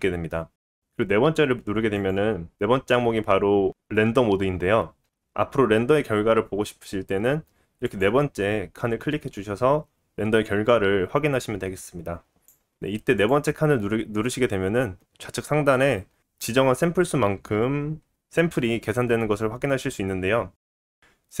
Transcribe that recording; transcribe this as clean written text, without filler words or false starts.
됩니다. 그리고 네 번째를 누르게 되면은 네 번째 항목이 바로 렌더 모드인데요. 앞으로 렌더의 결과를 보고 싶으실 때는 이렇게 네 번째 칸을 클릭해 주셔서 렌더의 결과를 확인하시면 되겠습니다. 네, 이때 네 번째 칸을 누르시게 되면은 좌측 상단에 지정한 샘플 수만큼 샘플이 계산되는 것을 확인하실 수 있는데요.